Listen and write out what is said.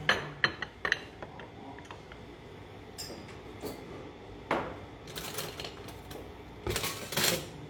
(no speech)